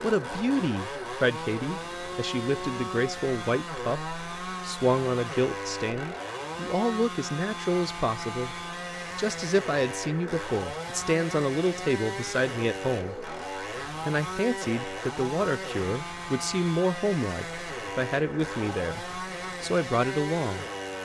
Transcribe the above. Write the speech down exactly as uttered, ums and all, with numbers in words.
"What a beauty!" cried Katy, as she lifted the graceful white cup, swung on a gilt stand. "You all look as natural as possible, just as if I had seen you before. It stands on a little table beside me at home, and I fancied that the water cure would seem more homelike if I had it with me there, so I brought it along.